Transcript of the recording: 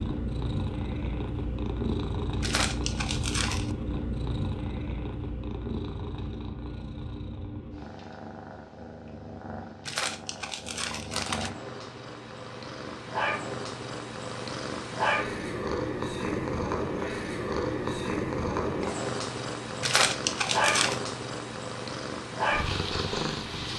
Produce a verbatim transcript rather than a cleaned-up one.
(no speech)